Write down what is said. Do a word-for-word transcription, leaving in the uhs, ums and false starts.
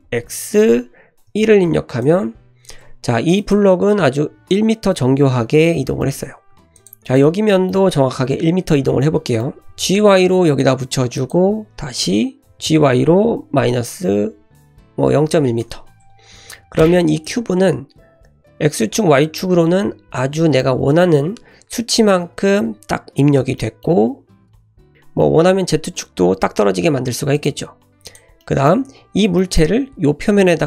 엑스 일을 입력하면 자, 이 블럭은 아주 일 미터 정교하게 이동을 했어요. 자, 여기 면도 정확하게 일 미터 이동을 해볼게요. 지와이로 여기다 붙여주고 다시 지와이로 마이너스 뭐 영 점 일 미터. 그러면 이 큐브는 X축, Y축으로는 아주 내가 원하는 수치만큼 딱 입력이 됐고, 뭐 원하면 Z축도 딱 떨어지게 만들 수가 있겠죠. 그 다음 이 물체를 요 표면에다가